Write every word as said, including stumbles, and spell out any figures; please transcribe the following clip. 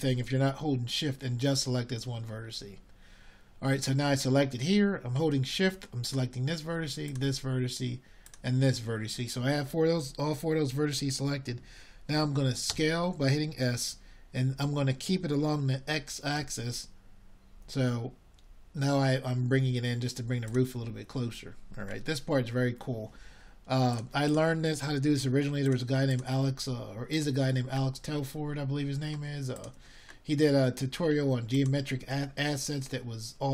thing if you're not holding shift and just select this one vertex. All right, so now I selected here. I'm holding shift. I'm selecting this vertex, this vertex, and this vertex. So I have four of those, all four of those vertices selected. Now I'm going to scale by hitting S, and I'm going to keep it along the x-axis. So now I, I'm bringing it in just to bring the roof a little bit closer. All right, this part's very cool. Uh, I learned this how to do this originally. There was a guy named Alex, uh, or is a guy named Alex Telford, I believe his name is. Uh, he did a tutorial on geometric assets that was all